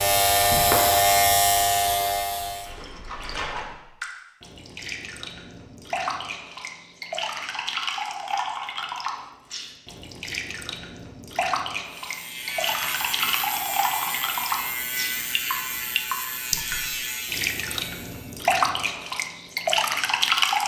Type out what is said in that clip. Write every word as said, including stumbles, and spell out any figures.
(no speech)